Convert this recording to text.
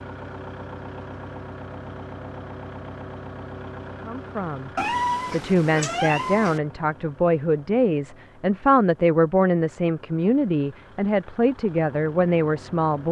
Come from. The two men sat down and talked of boyhood days and found that they were born in the same community and had played together when they were small boys.